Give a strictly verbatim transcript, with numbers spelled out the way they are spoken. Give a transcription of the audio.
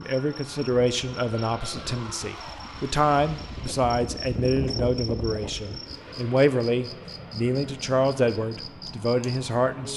every consideration of an opposite tendency. With time, besides, admitted of no deliberation. In Waverley, kneeling to Charles Edward, devoted his heart and